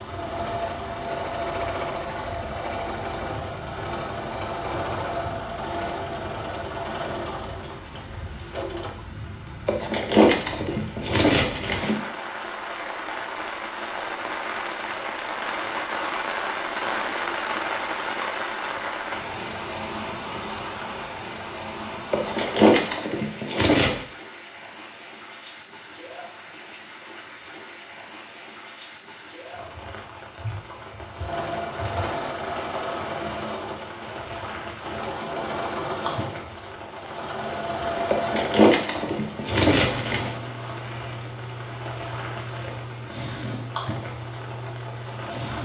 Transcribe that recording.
(no speech)